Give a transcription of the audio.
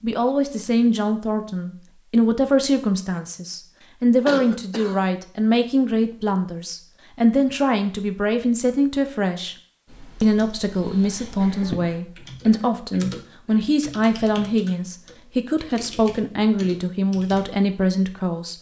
Be always the same John Thornton, in whatever circumstances, endeavouring to do right and making great blunders, and then trying to be brave in setting to afresh in an obstacle in Mr. Thornton's way; and often, when his eye fell on Higgins, he could have spoken angrily to him without any present cause.